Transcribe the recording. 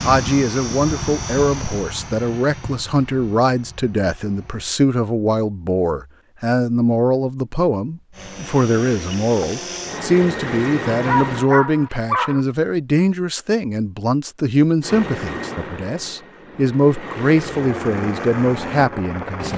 Haji is a wonderful Arab horse that a reckless hunter rides to death in the pursuit of a wild boar. And the moral of the poem, for there is a moral, seems to be that an absorbing passion is a very dangerous thing and blunts the human sympathies. Leopard S is most gracefully phrased and most happy in consent.